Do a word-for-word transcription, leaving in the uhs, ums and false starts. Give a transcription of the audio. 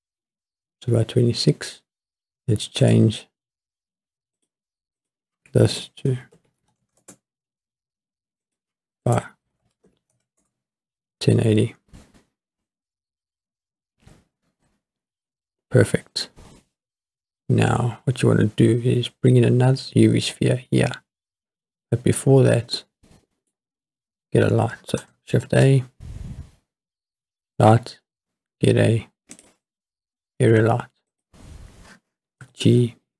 So by twenty-six, let's change this to by ten eighty. Perfect. Now what you want to do is bring in another U V sphere here, but before that get a light. So shift A, light, get a area light, G,